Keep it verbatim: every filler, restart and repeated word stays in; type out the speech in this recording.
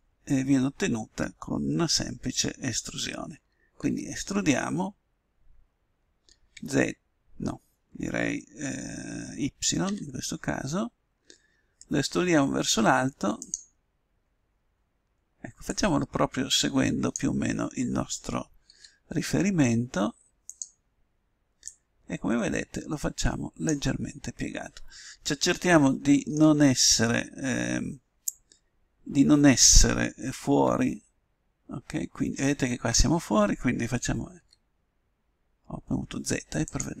eh, viene ottenuta con una semplice estrusione. Quindi estrudiamo z, no, direi eh, y in questo caso, lo estrudiamo verso l'alto. Ecco, facciamolo proprio seguendo più o meno il nostro riferimento e come vedete lo facciamo leggermente piegato. Ci accertiamo di non essere, eh, di non essere fuori, ok? Quindi vedete che qua siamo fuori, quindi facciamo, ho premuto Z eh, per vedere.